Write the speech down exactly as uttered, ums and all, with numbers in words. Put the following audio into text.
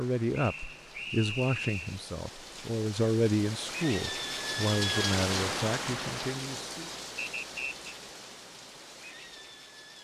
already up, is washing himself, or is already in school, while as a matter of fact he continues to